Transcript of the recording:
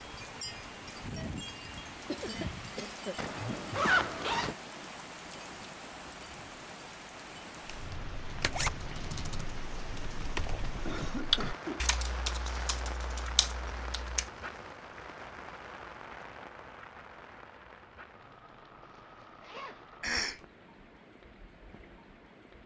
(no speech)